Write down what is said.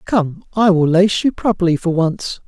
Come, I will lace you properly for once."